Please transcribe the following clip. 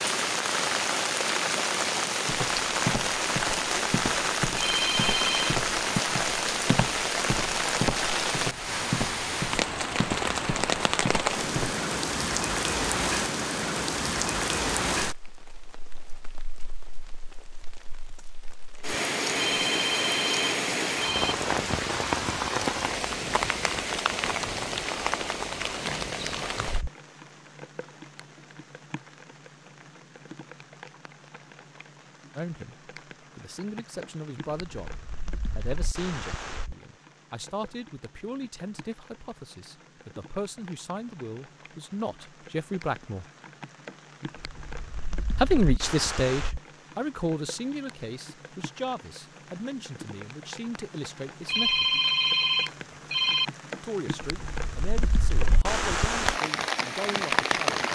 Franklin, with the single exception of his brother John, had ever seen Jeffrey. I started with the purely tentative hypothesis that the person who signed the will was not Geoffrey Blackmore. Having reached this stage, I recalled a singular case which Jarvis had mentioned to me and which seemed to illustrate this method. Victoria Street, and there we could see it halfway down the street and going up the challenge.